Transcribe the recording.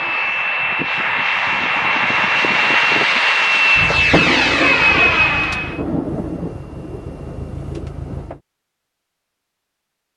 (no speech)